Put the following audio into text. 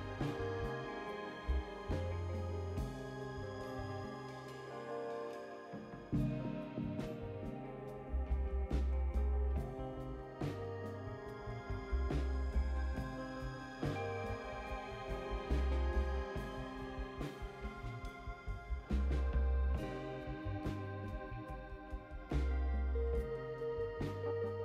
(no speech)